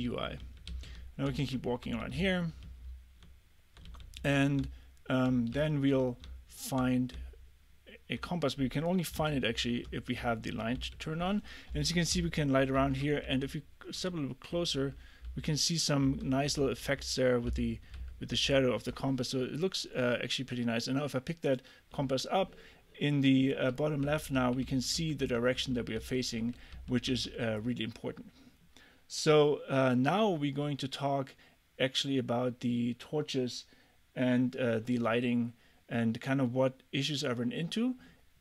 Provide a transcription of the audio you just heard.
UI. Now we can keep walking around here, and then we'll find a compass. We can only find it actually if we have the light turned on. And as you can see, we can light around here, and if we step a little closer, we can see some nice little effects there with the shadow of the compass. So it looks actually pretty nice. And now if I pick that compass up, in the bottom left now we can see the direction that we are facing, which is really important. So now we're going to talk actually about the torches and the lighting and kind of what issues I run into